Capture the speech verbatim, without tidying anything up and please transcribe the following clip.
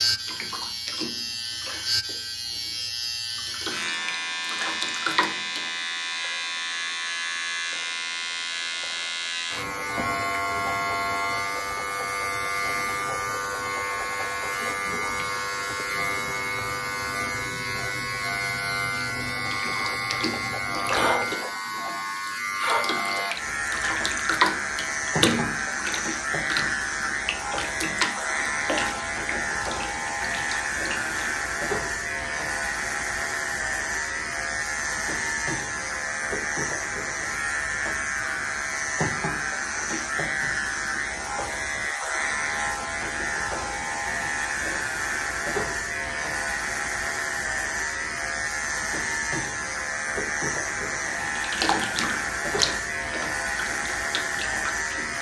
(no speech)